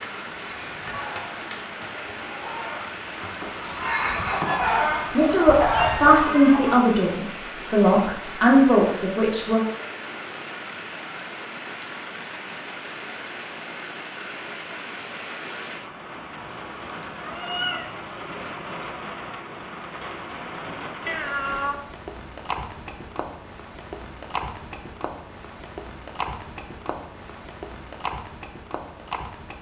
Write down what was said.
Mr. Rook fastened the other door, the lock and bolts of which were